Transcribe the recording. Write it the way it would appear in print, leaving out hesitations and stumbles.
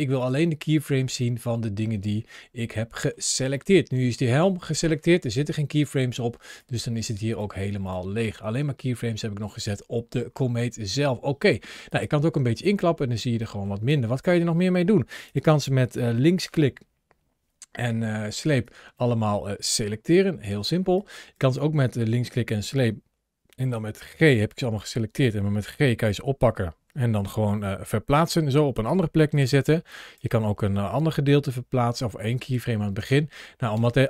Ik wil alleen de keyframes zien van de dingen die ik heb geselecteerd. Nu is die helm geselecteerd, er zitten geen keyframes op, dus dan is het hier ook helemaal leeg. Alleen maar keyframes heb ik nog gezet op de komeet zelf. Oké, nou, ik kan het ook een beetje inklappen en dan zie je er gewoon wat minder. Wat kan je er nog meer mee doen? Je kan ze met linksklik en sleep allemaal selecteren. Heel simpel. Je kan ze ook met linksklik en sleep. En dan met G heb ik ze allemaal geselecteerd. En met G kan je ze oppakken. En dan gewoon verplaatsen. Zo op een andere plek neerzetten. Je kan ook een ander gedeelte verplaatsen. Of één keyframe aan het begin. Nou, om dat